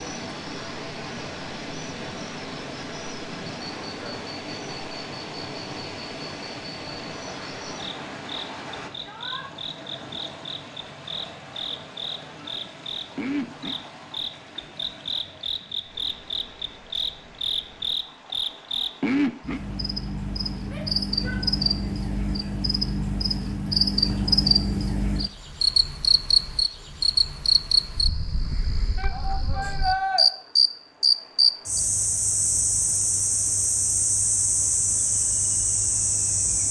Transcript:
(no speech)